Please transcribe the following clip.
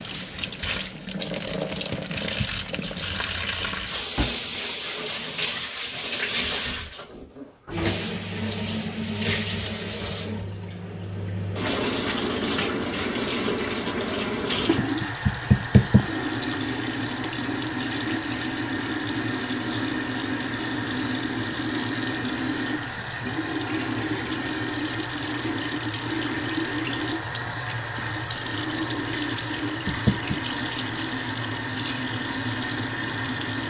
(no speech)